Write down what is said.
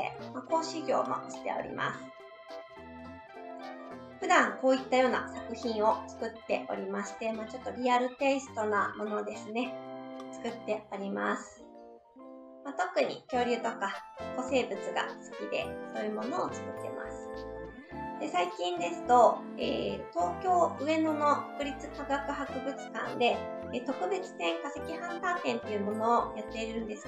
講師業もしております。普段こういったような作品を作っておりまして、ちょっとリアルテイストなものですね、作っております。特に恐竜とか古生物が好きで、そういうものを作ってます。で、最近ですと、東京上野の国立科学博物館で、特別展化石ハンター展というものをやっているんです